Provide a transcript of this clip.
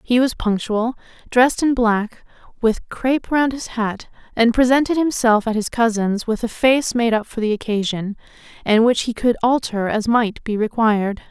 He was punctual, dressed in black, with crape round his hat, and presented himself at his cousin's with a face made up for the occasion, and which he could alter as might be required.